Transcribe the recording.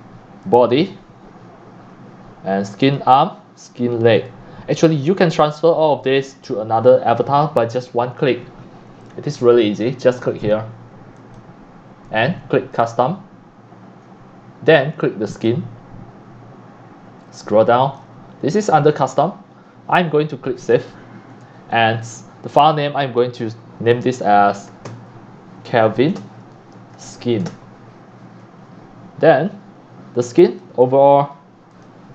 body, and skin arm, skin leg. Actually, you can transfer all of this to another avatar by just one click. It is really easy. Just click here and click custom, then click the skin, scroll down. This is under custom. I'm going to click save, and the file name, I'm going to name this as Kelvin skin. Then the skin overall